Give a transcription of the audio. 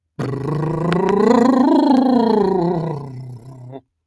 (no speech)